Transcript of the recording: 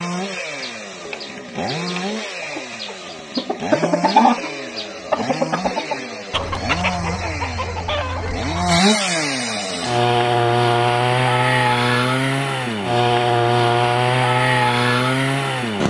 (no speech)